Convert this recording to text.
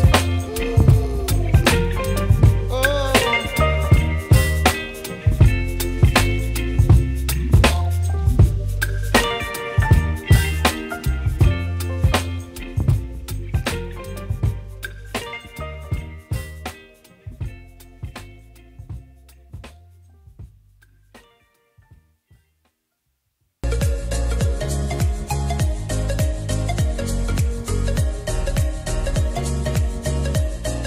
(no speech)